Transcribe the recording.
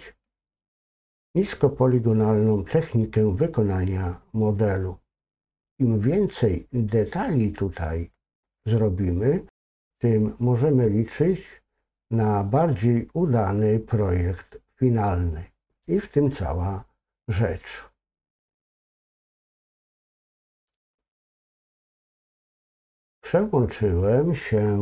niskopoligonalną technikę wykonania modelu. Im więcej detali tutaj zrobimy, tym możemy liczyć na bardziej udany projekt finalny. I w tym cała rzecz. Przełączyłem się